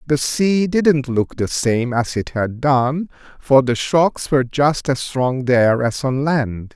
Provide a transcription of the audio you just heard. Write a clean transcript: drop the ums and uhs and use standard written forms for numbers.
The sea didn't look the same as it had done, for the shocks were just as strong there as on land.